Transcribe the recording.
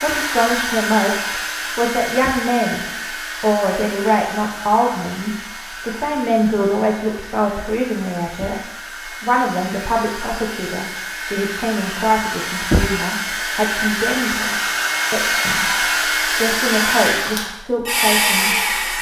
What astonished her most was that young men, or at any rate not old men, the same men who had always looked so approvingly at her, one of them, the public prosecutor, who had been in quite a different humour, had condemned her, but dressed in a coat with silk facings,